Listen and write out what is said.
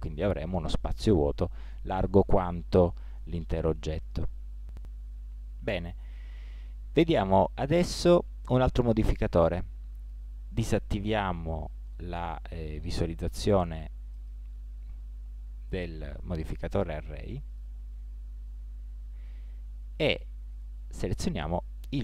quindi avremo uno spazio vuoto largo quanto l'intero oggetto. Bene, vediamo adesso un altro modificatore. Disattiviamo la visualizzazione del modificatore array e selezioniamo